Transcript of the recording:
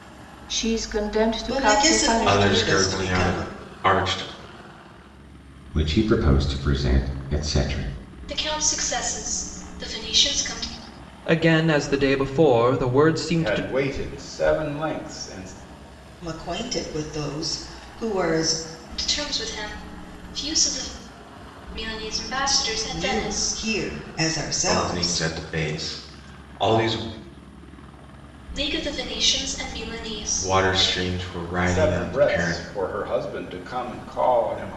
She's condemned to capital punishment. Others carefully arched. Which he proposed to present, etc. The Count's successes. The Venetians come to... Again, as the day before, the words seemed to... Had waited 7 lengths and... I'm acquainted with those who were as... to terms with him. Views of the Milanese ambassadors at Venice. Here, as ourselves. Openings at the base. All these... League of the Venetians and Milanese. Water streams were riding on the parent. For her husband to come and call on him